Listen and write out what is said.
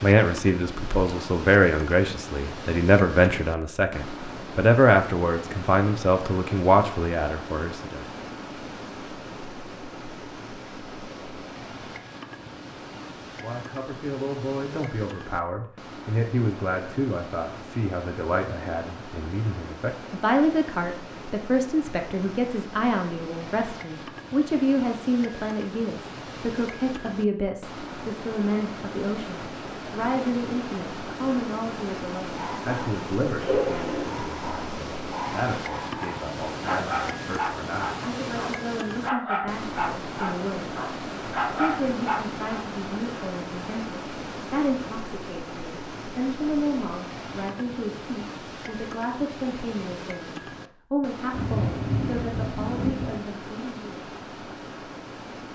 My aunt received his proposal so very ungraciously that he never ventured on a second, but ever afterwards confined himself to looking watchfully at her for her sake. "Why, Copperfield, old boy, don't be overpowered." And yet he was glad too, I thought, to see how the delight I had in meeting him affected. "If I leave the cart, the first inspector who gets his eye on me will arrest me. Which of you has seen the planet Venus, the coquette of the abyss, the Philomèle of the ocean? Rise in the infinite, calm in all who are below." "As to its liver," she replied, "that of course he gave up altogether when he first pronounced." "I should like to go and listen to the bagpipes in the woods. Twinkling he contrives to be beautiful and contented. That intoxicates me." M. Gillenormand, rising to his feet, with a glass of champagne in his hand, only half full, so that the qualities of the fruity juice